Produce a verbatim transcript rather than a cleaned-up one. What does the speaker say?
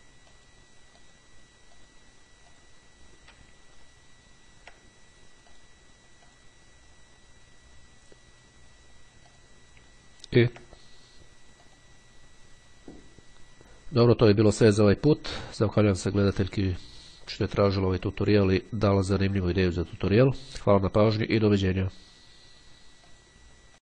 I dobro, to je bilo sve za ovaj put. Zahvaljujem se gledateljki što je tražila ovaj tutorial i dala zanimljivu ideju za tutorial. Hvala na pažnji i doviđenja.